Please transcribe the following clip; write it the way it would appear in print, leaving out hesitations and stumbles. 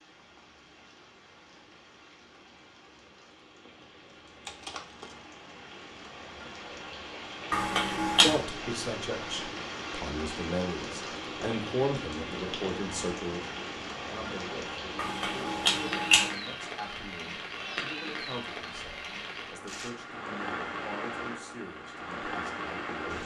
Well, he said Judge. Ponders the maze and informed him of the reported situation. Next afternoon, he gave an account of himself as the search continued far too serious to be passed by the